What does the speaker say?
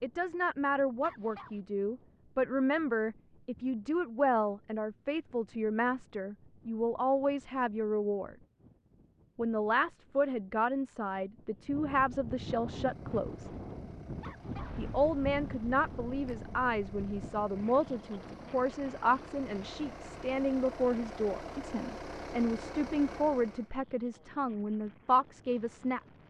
It does not matter what work you do, but remember, if you do it well and are faithful to your master, you will always have your reward." When the last foot had got inside, the two halves of the shell shut close. The old man could not believe his eyes when he saw the multitudes of horses, oxen, and sheep standing before his door, and was stooping forward to peck at his tongue when the fox gave a snap,